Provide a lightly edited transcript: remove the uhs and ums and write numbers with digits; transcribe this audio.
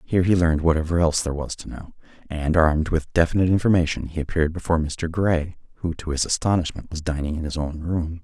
Here he learned whatever else there was to know, and, armed with definite information, he appeared before Mr. Gray, who, to his astonishment, was dining in his own room.